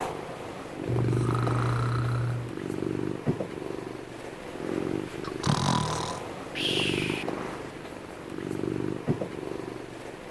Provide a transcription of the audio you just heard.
(no speech)